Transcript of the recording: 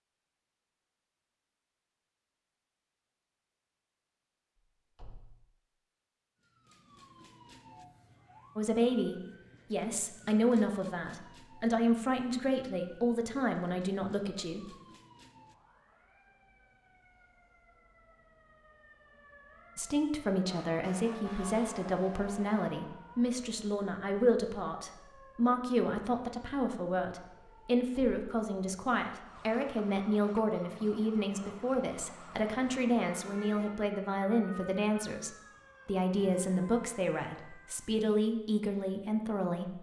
I was a baby. Yes, I know enough of that, and I am frightened greatly all the time when I do not look at you. Distinct from each other as if you possessed a double personality. Mistress Lorna, I will depart. Mark you, I thought that a powerful word. In fear of causing disquiet, Eric had met Neil Gordon a few evenings before this at a country dance where Neil had played the violin for the dancers. The ideas and the books they read, speedily, eagerly, and thoroughly.